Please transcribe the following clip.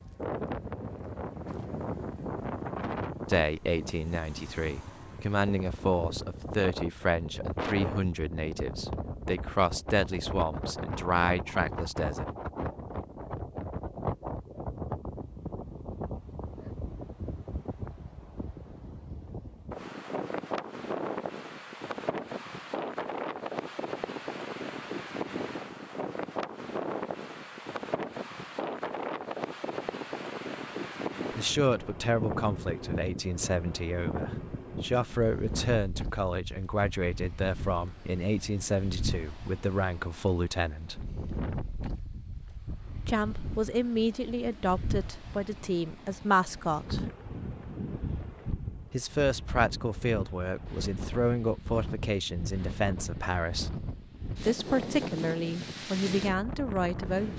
day 1893, commanding a force of 30 French and 300 natives. They crossed deadly swamps and dry, trackless desert. The short but terrible conflict of 1870 over, Joffre returned to college and graduated therefrom in 1872 with the rank of full lieutenant. Champ was immediately adopted by the team as mascot. His first practical field work was in throwing up fortifications in defense of Paris. This particularly when he began to write about